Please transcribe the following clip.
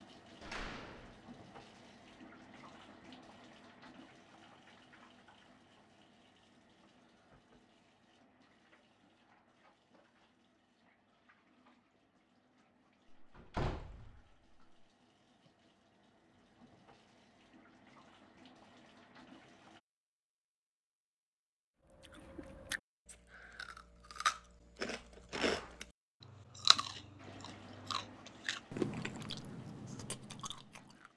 (no speech)